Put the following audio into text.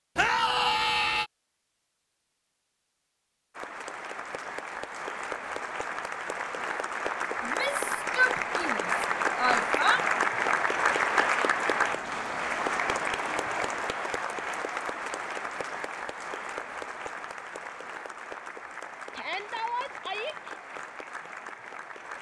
(no speech)